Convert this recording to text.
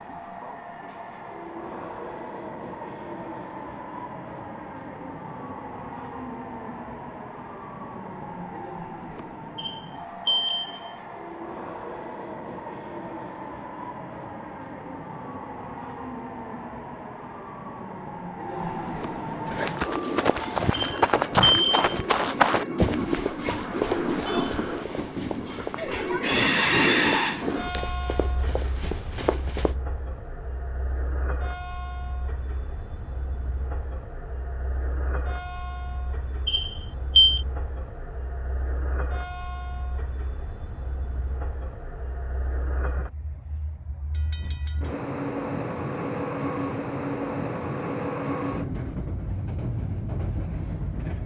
(no speech)